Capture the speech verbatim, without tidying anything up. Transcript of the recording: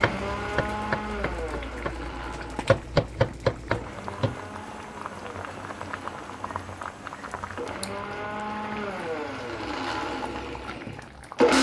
(no speech)